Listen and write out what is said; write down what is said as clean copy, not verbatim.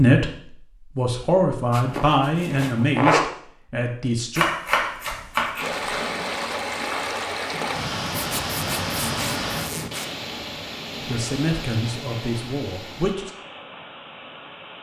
Ned was horrified by and amazed at the significance of this war, which